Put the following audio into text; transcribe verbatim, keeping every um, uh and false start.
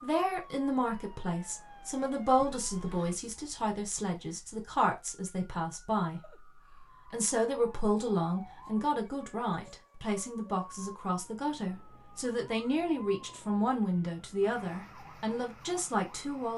There, in the marketplace, some of the boldest of the boys used to tie their sledges to the carts as they passed by. And so they were pulled along and got a good ride, placing the boxes across the gutter, so that they nearly reached from one window to the other, and looked just like two walls.